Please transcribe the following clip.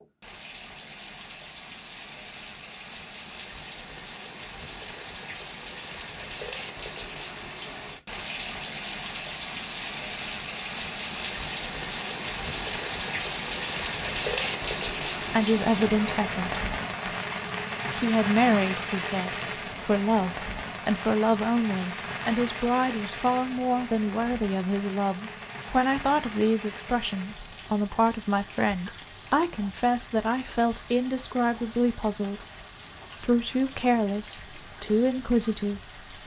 and his evident effort. He had married, he said, for love, and for love only, and his bride was far more than worthy of his love. When I thought of these expressions on the part of my friend, I confess that I felt indescribably puzzled. For too careless, too inquisitive,